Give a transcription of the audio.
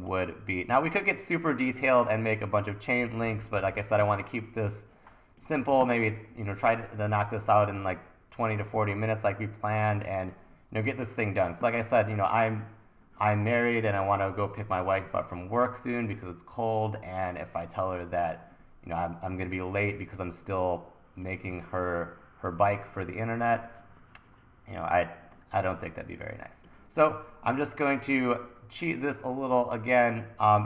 would be. Now we could get super detailed and make a bunch of chain links, but like I said, I want to keep this simple. Maybe, you know, try to knock this out in like 20 to 40 minutes like we planned, and, you know, get this thing done. So like I said, you know, I'm married and I want to go pick my wife up from work soon because it's cold, and if I tell her that, you know, I'm going to be late because I'm still making her bike for the internet, you know, I don't think that'd be very nice. So I'm just going to cheat this a little again.